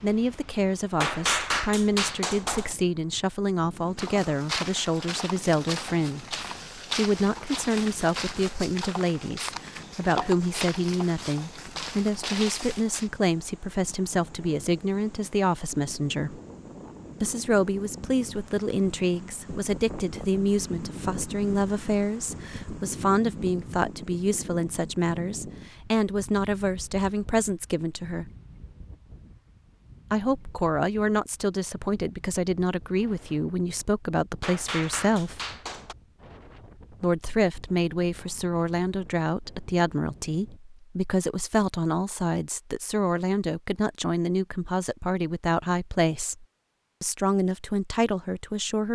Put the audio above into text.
many of the cares of office, Prime Minister did succeed in shuffling off altogether onto the shoulders of his elder friend. He would not concern himself with the appointment of ladies, about whom he said he knew nothing, and as to whose fitness and claims he professed himself to be as ignorant as the office messenger. Mrs. Roby was pleased with little intrigues, was addicted to the amusement of fostering love affairs, was fond of being thought to be useful in such matters, and was not averse to having presents given to her. "I hope, Cora, you are not still disappointed because I did not agree with you when you spoke about the place for yourself." Lord Thrift made way for Sir Orlando Drought at the Admiralty, because it was felt on all sides that Sir Orlando could not join the new composite party without high place. Strong enough to entitle her to assure her